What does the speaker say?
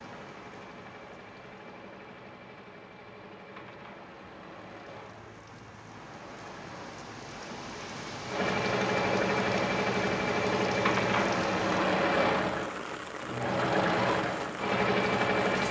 (no speech)